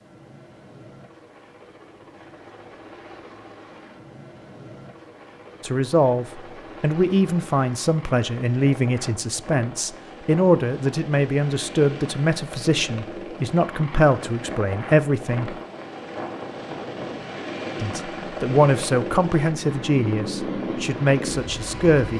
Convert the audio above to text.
to resolve, and we even find some pleasure in leaving it in suspense in order that it may be understood that a metaphysician is not compelled to explain everything, and that one of so comprehensive a genius should make such a scurvy